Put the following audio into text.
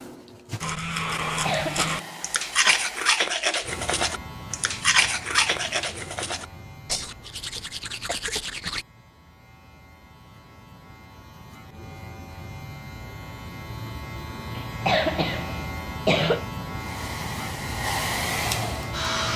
(no speech)